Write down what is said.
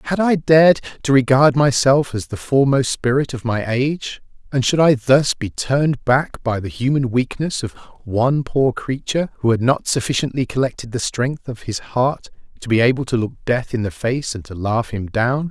Had I dared to regard myself as the foremost spirit of my age? And should I thus be turned back by the human weakness of one poor creature who had not sufficiently collected the strength of his heart to be able to look death in the face and to laugh him down?